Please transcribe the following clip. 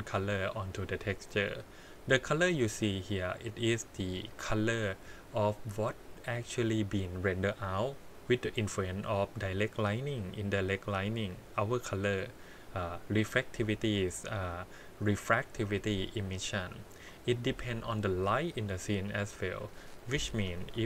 color onto the texture. The color you see here, it is the color of what actually been rendered out with the influence of direct lighting. In direct lighting, our color reflectivity is refractivity emission. It depends on the light in the scene as well, which means